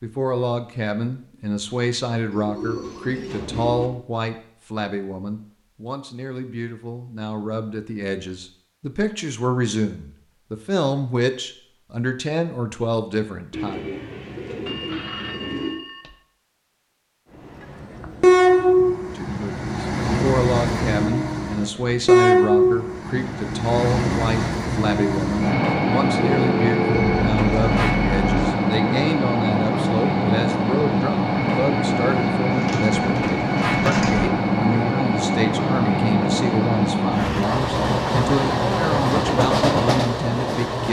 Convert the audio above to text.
Before a log cabin, in a sway-sided rocker, creaked a tall, white, flabby woman, once nearly beautiful, now rubbed at the edges. The pictures were resumed. The film, which, under 10 or 12 different titles. Before a log cabin, in a sway-sided rocker, creaked a tall, white, flabby woman, once nearly beautiful, now rubbed at the edges. They gained on that upslope, and as the road dropped, the bug started forward desperately. Abruptly, when the United States Army came to see the one's fire alarms, into an air on which Mountain One intended to be killed.